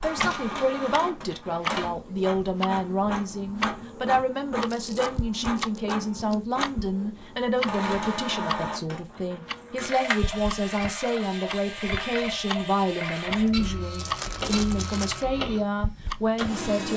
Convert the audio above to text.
"There's nothing thrilling about it," growled the older man, rising. "But I remember the Macedonian shooting case in South London, and I don't want repetition of that sort of thing." His language was, as I say, under great provocation, violent and unusual. Coming in from Australia, where, he said,